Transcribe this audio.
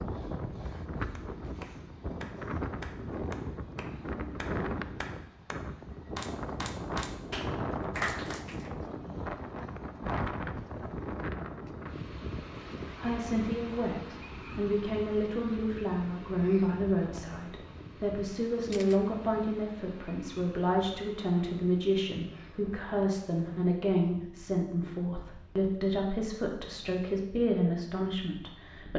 Cynthia wept and became a little blue flower growing by the roadside. Their pursuers, no longer finding their footprints, were obliged to return to the magician, who cursed them and again sent them forth. He lifted up his foot to stroke his beard in astonishment,